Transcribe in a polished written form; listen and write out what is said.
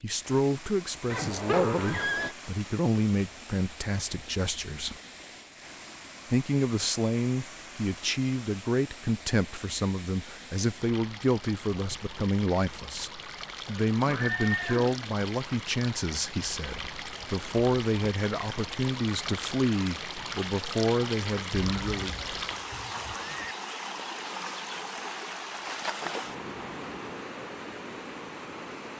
He strove to express his love, but he could only make fantastic gestures. Thinking of the slain, he achieved a great contempt for some of them, as if they were guilty for thus becoming lifeless. They might have been killed by lucky chances, he said, before they had had opportunities to flee, or before they had been really...